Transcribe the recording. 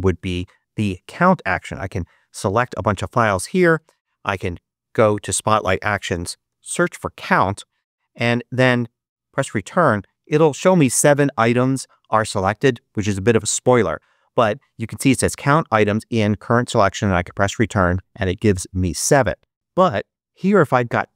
would be the count action. I can select a bunch of files here. I can go to Spotlight Actions, search for count, and then press return. It'll show me 7 items are selected, which is a bit of a spoiler. But you can see it says count items in current selection, and I can press return, and it gives me 7. But here, if I've got